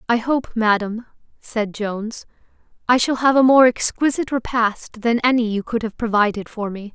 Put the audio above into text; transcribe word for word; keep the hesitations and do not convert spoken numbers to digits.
"I hope, madam," said Jones, "I shall have a more exquisite repast than any you could have provided for me."